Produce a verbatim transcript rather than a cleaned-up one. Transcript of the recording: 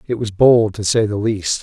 It was bold, to say the least.